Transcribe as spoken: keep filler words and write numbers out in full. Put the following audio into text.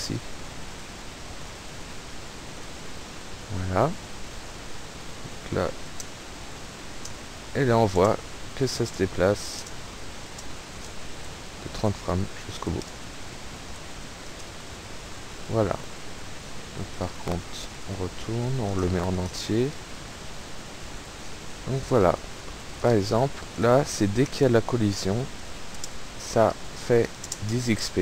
Ici. Voilà. Donc là. Et là on voit que ça se déplace de trente frames jusqu'au bout. Voilà. Donc par contre on retourne, on le met en entier. Donc voilà. Par exemple, là c'est dès qu'il y a la collision, ça fait dix X P.